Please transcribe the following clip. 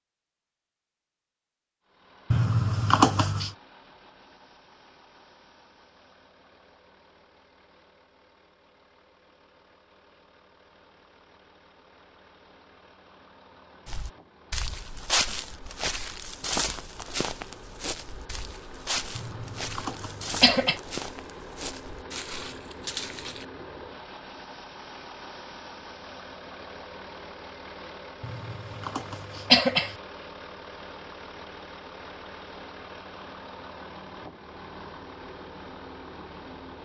(no speech)